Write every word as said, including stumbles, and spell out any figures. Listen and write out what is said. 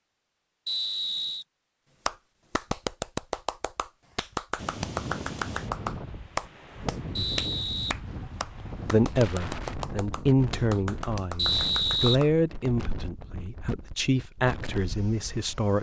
Than ever, and in-turning eyes glared impotently at the chief actors in this historic